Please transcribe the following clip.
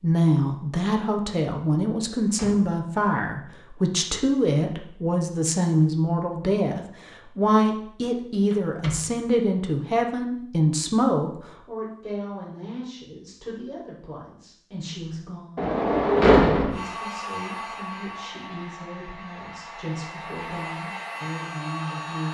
Now, that hotel, when it was consumed by fire, which to it was the same as mortal death, why, it either ascended into heaven in smoke or it fell in ashes to the other place, and she was gone. Peaceful sleep from which she easily passed just before dawn.